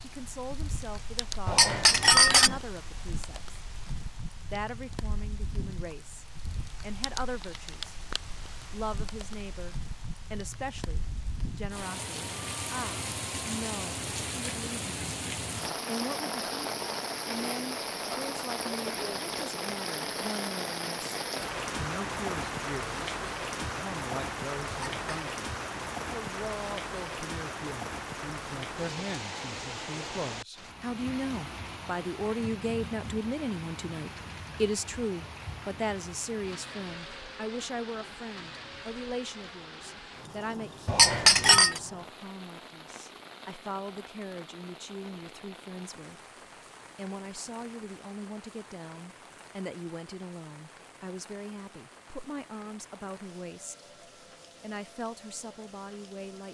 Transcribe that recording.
He consoled himself with the thought of another of the precepts, that of reforming the human race, and had other virtues, love of his neighbor, and especially generosity. Ah, no, he would leave me. And what would the future? And then, girls like me, it doesn't matter, no loneliness. No fears here. Come like those who are funky. Their hands in the clothes. How do you know? By the order you gave not to admit anyone tonight. It is true, but that is a serious friend. I wish I were a friend, a relation of yours, that I might keep you from doing yourself harm like this. I followed the carriage in which you and your 3 friends were, and when I saw you were the only one to get down, and that you went in alone, I was very happy. Put my arms about her waist, and I felt her supple body weigh lightly